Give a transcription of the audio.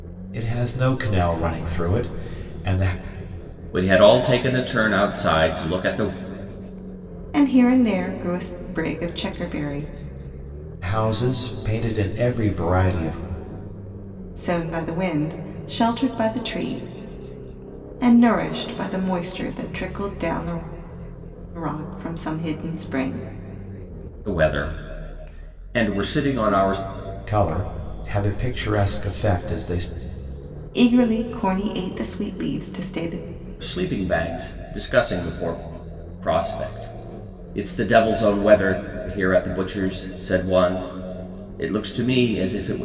It has no canal running through it, and the... We had all taken a turn outside to look at the... And here and there grew a sprig of checkerberry. Houses, painted in every variety of... sown by the wind, sheltered by the tree, and nourished by the moisture that trickled down the rock from some hidden spring. The weather. And we're sitting on our... color, have a picturesque effect as they... Eagerly, Corny ate the sweet leaves to stay the... sleeping bags, discussing the poor prospect. It's the devil's own weather here at the butcher's, said one. It looks to me as if it